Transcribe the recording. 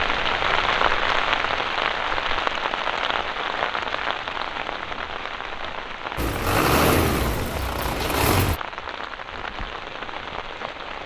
(no speech)